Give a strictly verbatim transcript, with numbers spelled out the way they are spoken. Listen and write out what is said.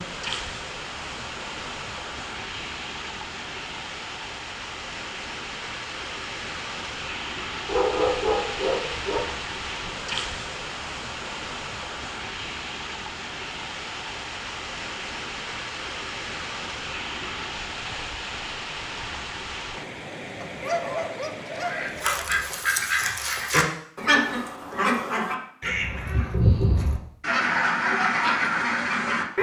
(no speech)